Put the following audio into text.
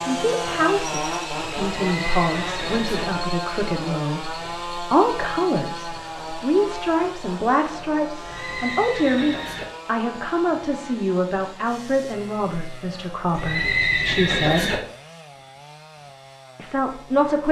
Big houses between parks splintered up the crooked road. All colors, green stripes and black stripes, and oh dear me, I have come up to see you about Alfred and Robert, Mr. Cropper, she said. I felt not acquainted